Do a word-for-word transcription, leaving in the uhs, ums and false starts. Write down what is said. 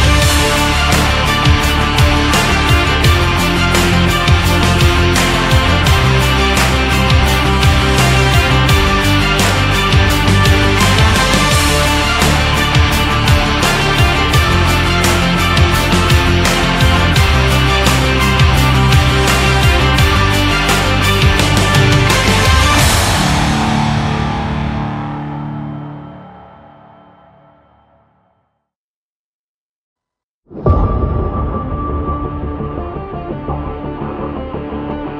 (no speech)